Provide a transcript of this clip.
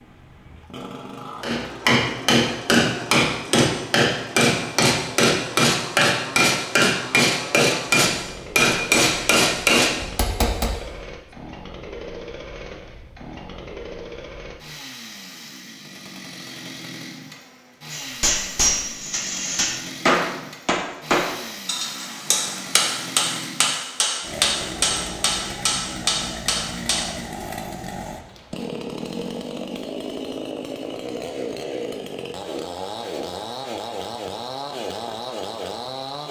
(no speech)